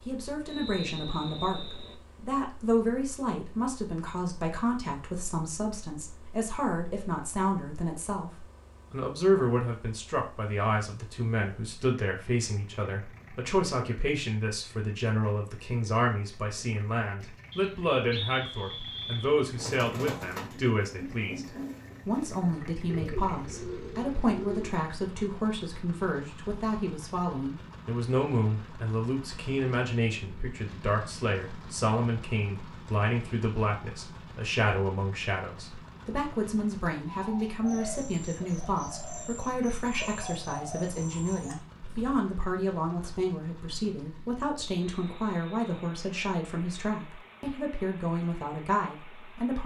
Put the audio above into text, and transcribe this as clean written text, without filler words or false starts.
He observed an abrasion upon the bark. That, though very slight, must have been caused by contact with some substance, as hard, if not sounder, than itself. An observer would have been struck by the eyes of the two men who stood there facing each other. A choice occupation this for the general of the king's armies by sea and land. Let Blood and Hagthorpe, and those who sailed with them, do as they pleased. Once only did he make pause, at a point where the tracks of two horses converged with that he was following. There was no moon, and Lelouch's keen imagination pictured the dark slayer, Solomon Kane, gliding through the blackness, a shadow among shadows. The backwoodsman's brain, having become the recipient of new thoughts, required a fresh exercise of its ingenuity. Beyond, the party along with Spangler had proceeded, without staying to inquire why the horse had shied from his track. It had appeared going without a guide, and